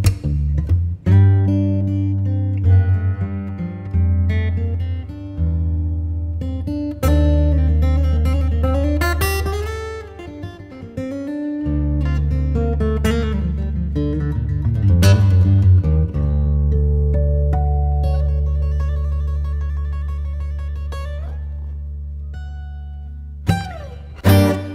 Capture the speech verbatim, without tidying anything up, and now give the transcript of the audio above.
(no speech)